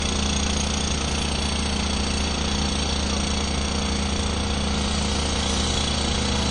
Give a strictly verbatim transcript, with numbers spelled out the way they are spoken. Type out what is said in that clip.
(no speech)